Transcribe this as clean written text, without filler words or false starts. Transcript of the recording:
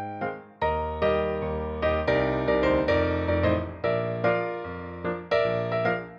(no speech)